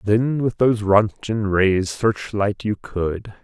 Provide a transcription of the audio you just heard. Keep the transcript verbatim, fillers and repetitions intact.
Then with those Rontgen rays searchlight you could